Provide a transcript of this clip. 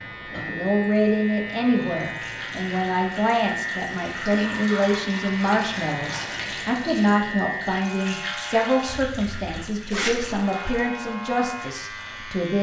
No red in it anywhere, and when I glanced at my present relations in Marshmallows, I could not help finding several circumstances to give some appearance of justice to this